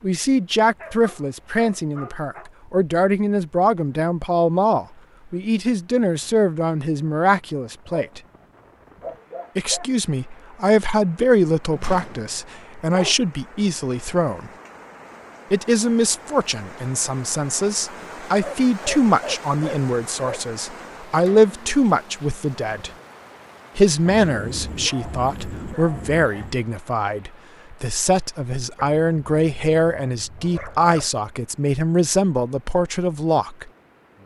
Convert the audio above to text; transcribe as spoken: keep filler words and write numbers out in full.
We see Jack Thriftless prancing in the park, or darting in his brougham down Pall Mall. We eat his dinner served on his miraculous plate. Excuse me, I have had very little practice, and I should be easily thrown. It is a misfortune in some senses. I feed too much on the inward sources. I live too much with the dead. His manners, she thought, were very dignified. The set of his iron-grey hair and his deep eye sockets made him resemble the portrait of Locke.